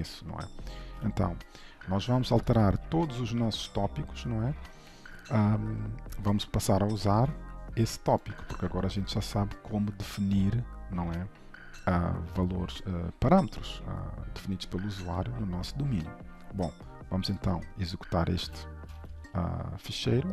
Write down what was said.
isso, não é? Então, nós vamos alterar todos os nossos tópicos, não é? Vamos passar a usar esse tópico, porque agora a gente já sabe como definir, não é? Valores, parâmetros definidos pelo usuário no nosso domínio. Bom, vamos então executar este ficheiro.